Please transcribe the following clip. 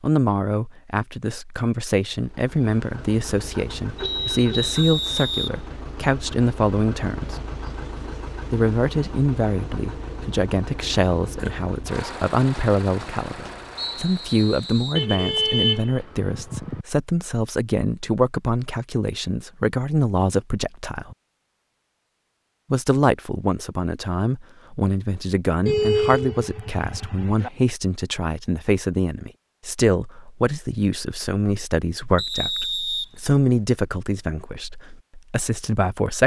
On the morrow, after this conversation, every member of the association received a sealed circular couched in the following terms. They reverted invariably to gigantic shells and howitzers of unparalleled caliber. Some few of the more advanced and inveterate theorists set themselves again to work upon calculations regarding the laws of projectile. It was delightful once upon a time. One invented a gun, and hardly was it cast when one hastened to try it in the face of the enemy. Still, what is the use of so many studies worked out, so many difficulties vanquished, assisted by a foresight